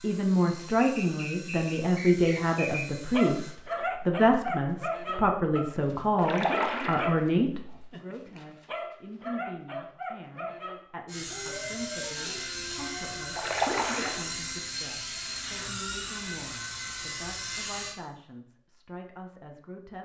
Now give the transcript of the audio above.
Even more strikingly than the everyday habit of the priest, the vestments, properly so called, are ornate, grotesque, inconvenient, and, at least ostensibly, comfortless to the point of distress. Says Marie Gilmore, the best of our fashions strike us as grotesque